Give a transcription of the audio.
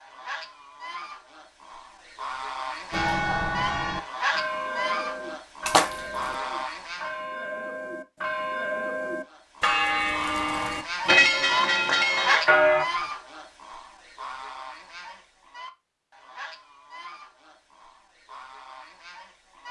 (no speech)